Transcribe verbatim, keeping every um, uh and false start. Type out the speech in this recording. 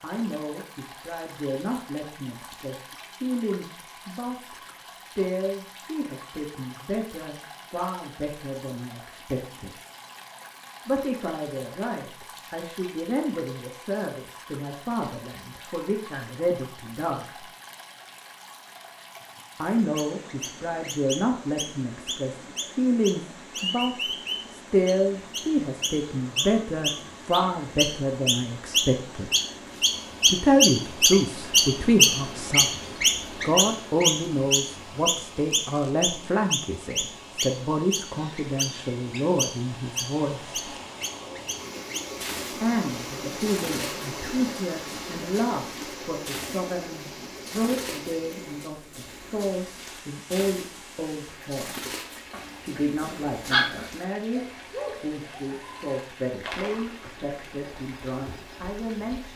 I know his pride dare not let me express feelings, but there he has taken better, far better than I expected. But if I were right, I should be rendering a service to my fatherland, for which I am ready to die. I know his pride will not let him express feelings, but still he has taken better, far better than I expected. To tell you the truth, between ourselves, God only knows what state our left flank is in, said Boris confidentially, lowering his voice. And the feeling of enthusiasm and love for the sovereign rose again and lost its force in all its old form. He did not like Princess Mary, whom she thought very plain, affected and dry. I will mention